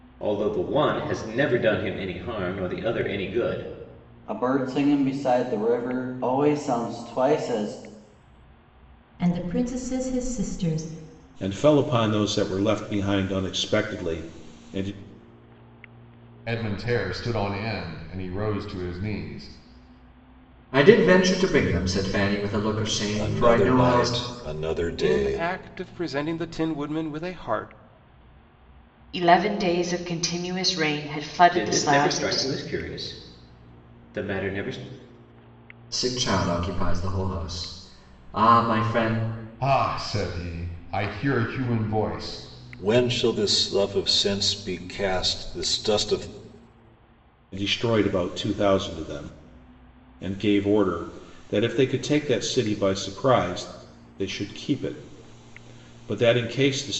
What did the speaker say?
although the one has never done him any harm nor the other any good. A bird singing beside the river always sounds twice as... And the princesses his sisters, and fell upon those that were left behind unexpectedly, and... Edmund's hair stood on end, and he rose to his knees. I did venture to bring them, said Fanny with a look of shame, for I know how... Another day. In the act of presenting the Tin Woodman with a heart. 11 days of continuous rain had flooded the slabs. This never struck me as curious. The matter never... Sick child occupies the whole house. Ah, my friend. Ah, said he, I hear a human voice. When shall this love of sense be cast, this dust of... He destroyed about 2,000 of them, and gave order that if they could take that city by surprise, they should keep it, but that in case the